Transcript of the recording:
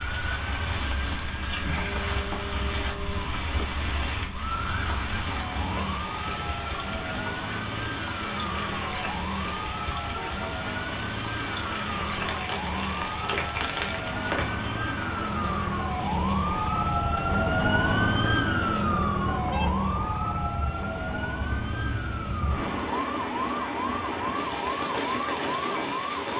(no speech)